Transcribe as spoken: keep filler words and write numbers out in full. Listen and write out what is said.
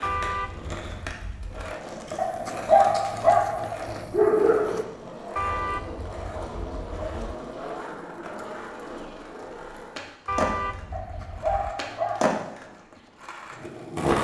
(no speech)